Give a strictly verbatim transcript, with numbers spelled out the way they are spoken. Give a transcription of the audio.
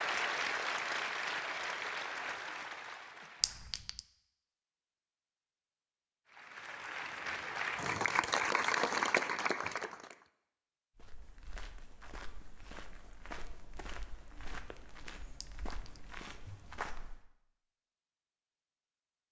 (no speech)